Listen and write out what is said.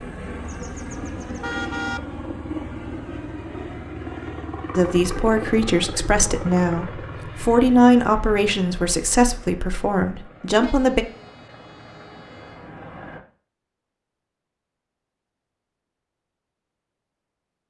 Of these poor creatures expressed it now. 49 operations were successfully performed. Jump on the big...